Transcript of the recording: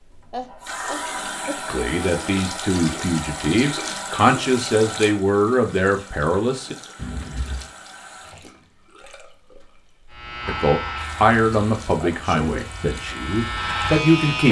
That these two fugitives, conscious as they were of their perilous hired on the public highway, that you can keep